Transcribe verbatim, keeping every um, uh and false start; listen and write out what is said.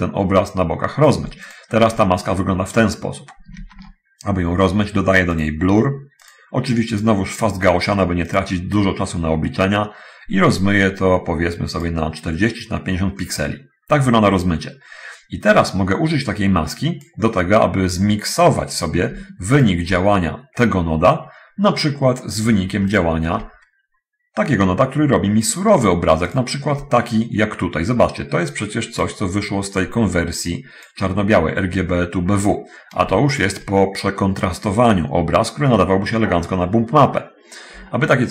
ten obraz na bokach rozmyć. Teraz ta maska wygląda w ten sposób. Aby ją rozmyć, dodaję do niej blur. Oczywiście znowuż fast gaussiana, by nie tracić dużo czasu na obliczenia i rozmyję to powiedzmy sobie na czterdzieści czy na pięćdziesiąt pikseli. Tak wygląda rozmycie. I teraz mogę użyć takiej maski do tego, aby zmiksować sobie wynik działania tego noda, na przykład z wynikiem działania takiego noda, który robi mi surowy obrazek, na przykład taki jak tutaj. Zobaczcie, to jest przecież coś, co wyszło z tej konwersji czarno-białej R G B to B W, a to już jest po przekontrastowaniu obraz, który nadawałby się elegancko na bump mapę. Aby takie